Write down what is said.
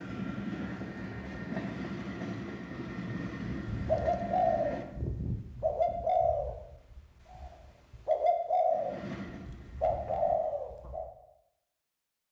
(no speech)